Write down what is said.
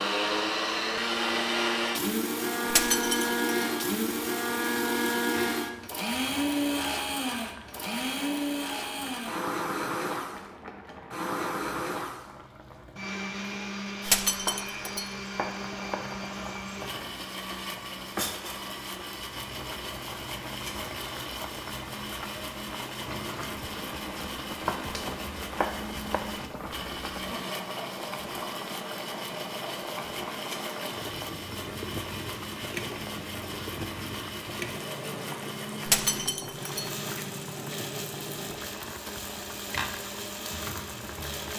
(no speech)